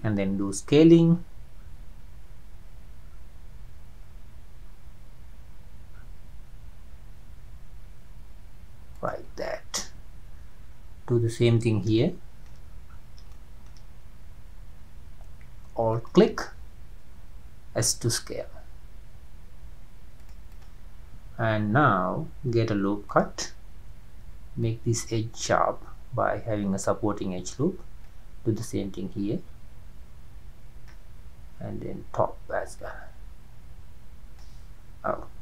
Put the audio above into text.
and then do scaling. Like that. Do the same thing here. Alt click S to scale. And now get a loop cut. Make this edge sharp by having a supporting edge loop. Do the same thing here. And then top as well. Oh.